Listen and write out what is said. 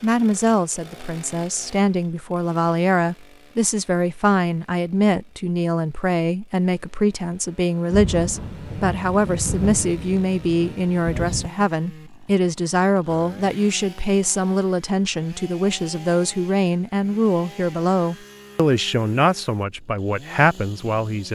"Mademoiselle," said the princess, standing before La Valliere, "this is very fine, I admit, to kneel and pray, and make a pretense of being religious, but however submissive you may be in your address to heaven, it is desirable that you should pay some little attention to the wishes of those who reign and rule here below." Is shown not so much by what happens while he's